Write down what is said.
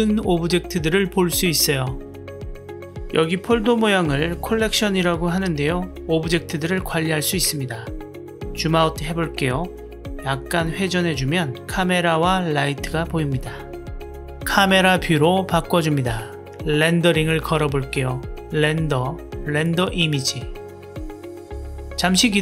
오브젝트들을 볼 수 있어요. 여기 폴더 모양을 컬렉션이라고 하는데요. 오브젝트들을 관리할 수 있습니다. 줌아웃 해볼게요. 약간 회전해주면 카메라와 라이트가 보입니다. 카메라 뷰로 바꿔줍니다. 렌더링을 걸어볼게요. 렌더 이미지. 잠시